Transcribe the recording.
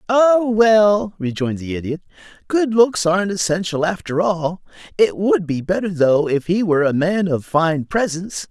"Oh, well," rejoined the idiot, "good looks aren't essential after all. It would be better, though, if he were a man of fine presence.